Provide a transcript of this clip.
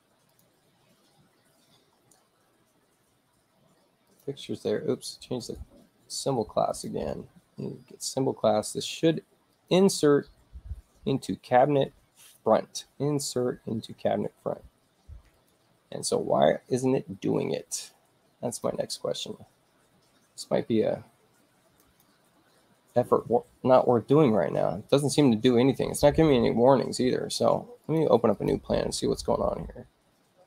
Pictures there. Oops, change the symbol class again. Get symbol class. This should insert into cabinet front. Insert into cabinet front. And so why isn't it doing it? That's my next question. This might be a effort not worth doing right now. It doesn't seem to do anything. It's not giving me any warnings either. So let me open up a new plan and see what's going on here.